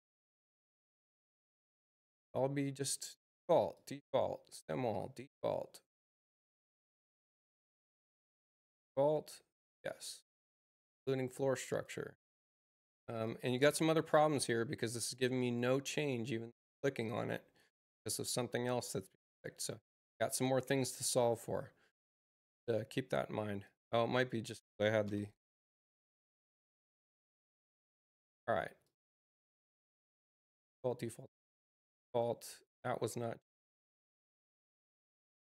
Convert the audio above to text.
All be just default, stem all, default. Default, yes. Including floor structure. And you got some other problems here because this is giving me no change even clicking on it because of something else that's being picked. So got some more things to solve for. Keep that in mind. Oh, it might be just I had the. All right. Default. That was not.